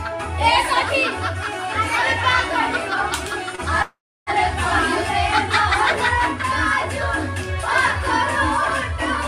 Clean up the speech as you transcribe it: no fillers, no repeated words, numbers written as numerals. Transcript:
(no speech)